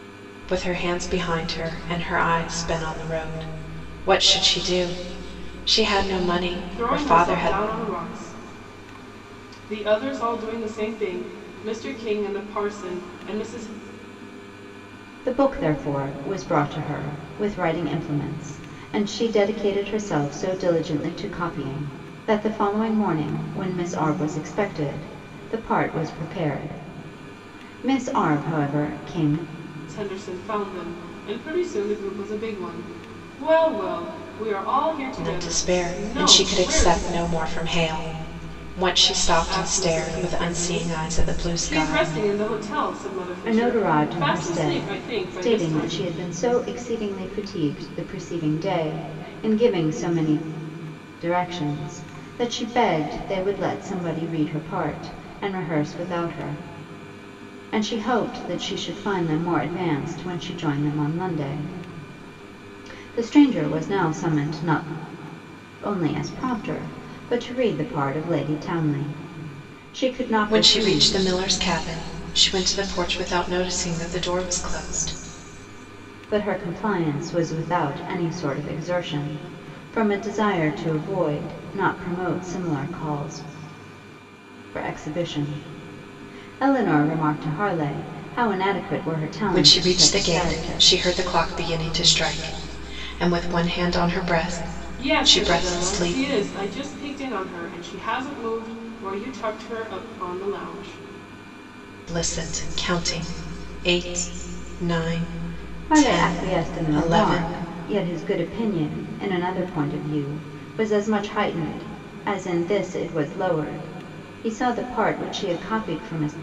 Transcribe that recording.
with her hands behind her and her eyes bent on the road. What should she do? She had no money. Her father had down on the rocks. The others all doing the same thing, Mr. King and the parson and Mrs. The book, therefore, was brought to her, with writing implements, and she dedicated herself so diligently to copying, that the following morning, when Miss Arbe was expected, the part was prepared. Miss Arbe, however, came. Henderson found them, and pretty soon the group was a big one. Well, well, we are all here together. And despair, and she could accept no more from Hale. Once she stopped and stared with unseeing eyes at the blue sky. She's resting in the hotel, said Mother Fisher. A note arrived in her stead, stating that she had been so exceedingly fatigued the preceding day, in giving so many directions, that she begged they would let somebody read her part, and rehearse without her. And she hoped that she should find them more advanced when she joined them on Monday. The stranger was now summoned not only as prompter, but to read the part of Lady Townley. She could not. When she reached the miller's cabin, she went to the porch without noticing that the door was closed. But her compliance was without any sort of exertion, from a desire to avoid, not promote similar calls for exhibition. Elinor remarked to Harleigh how inadequate were her talents. When she reached the gate, she heard the clock beginning to strike, and with one hand on her breast, yes, she breathlessly. She is. I just peeked in on her, and she hasn't moved where you tucked her up on the lounge. Listened, counting. 8, 9, 10, 11. Yet his good opinion, in another point of view, was as much heightened, as in this it was lowered. He saw the part which she had copied from his